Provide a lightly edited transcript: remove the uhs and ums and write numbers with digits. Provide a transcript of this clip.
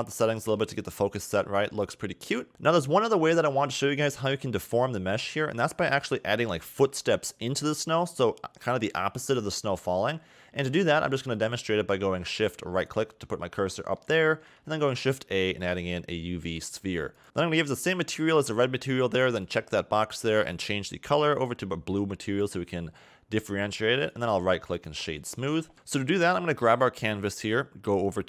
the settings a little bit to get the focus set right. Looks pretty cute. Now there's one other way that I want to show you guys how you can deform the mesh here, and that's by actually adding like footsteps into the snow, so kind of the opposite of the snow falling. And to do that, I'm just going to demonstrate it by going Shift right click to put my cursor up there, and then going Shift A and adding in a UV sphere. Then I'm going to give the same material as the red material there, then check that box there and change the color over to a blue material so we can differentiate it, and then I'll right click and shade smooth. So to do that, I'm going to grab our canvas here, go over